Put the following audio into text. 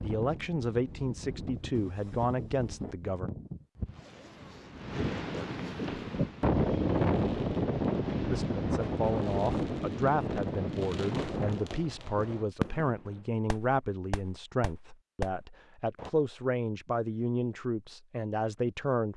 The elections of 1862 had gone against the government. The Smiths had fallen off, a draft had been ordered, and the peace party was apparently gaining rapidly in strength. That, at close range by the Union troops, and as they turned